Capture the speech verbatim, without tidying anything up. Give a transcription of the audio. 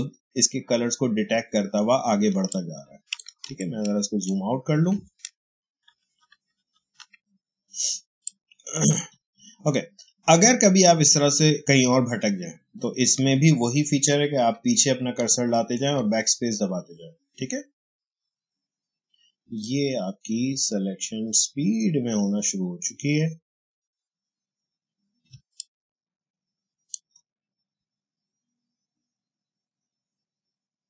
इसके कलर्स को डिटेक्ट करता हुआ आगे बढ़ता जा रहा है। ठीक है, मैं अगर इसको जूम आउट कर लूं। Okay okay. अगर कभी आप इस तरह से कहीं और भटक जाएं तो इसमें भी वही फीचर है कि आप पीछे अपना कर्सर लाते जाएं और बैक स्पेस दबाते जाएं। ठीक है, ये आपकी सिलेक्शन स्पीड में होना शुरू हो चुकी है।